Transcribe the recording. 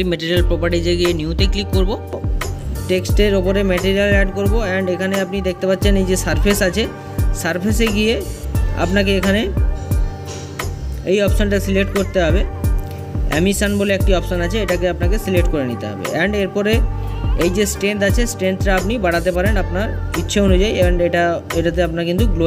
Material প্রপার্টিজে গিয়ে নিউতে click করব, টেক্সটের ওপরে ম্যাটেরিয়াল অ্যাড করব অ্যান্ড এখানে আপনি দেখতে পাচ্ছেন এই যে সারফেস আছে, সারফেসে গিয়ে আপনাকে এখানে এই অপশানটা সিলেক্ট করতে হবে। অ্যামিশন বলে একটি অপশান আছে, এটাকে আপনাকে সিলেক্ট করে নিতে হবে অ্যান্ড এরপরে এই যে স্ট্রেংথ আছে, স্ট্রেংথটা আপনি বাড়াতে পারেন আপনার ইচ্ছে অনুযায়ী অ্যান্ড এটাতে আপনার কিন্তু গ্লো